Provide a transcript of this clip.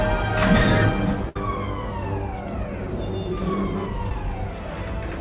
(no speech)